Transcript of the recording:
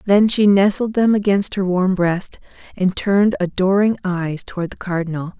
Then she nestled them against her warm breast and turned adoring eyes toward the cardinal.